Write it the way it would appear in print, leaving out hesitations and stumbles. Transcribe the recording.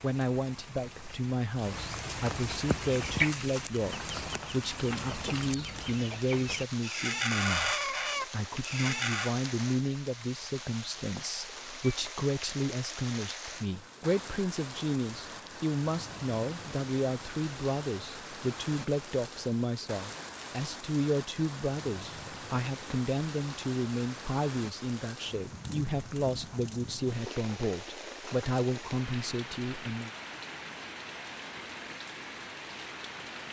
When I went back to my house, I perceived there two black dogs, which came up to me in a very submissive manner. I could not divine the meaning of this circumstance, which greatly astonished me. Great Prince of Genies, you must know that we are three brothers, the two black dogs and myself. As to your two brothers, I have condemned them to remain 5 years in that shape. You have lost the goods you had on board, but I will compensate you and